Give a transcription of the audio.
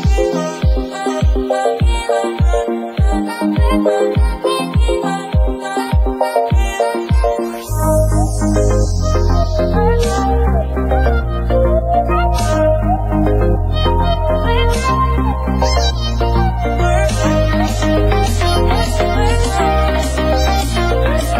(no speech)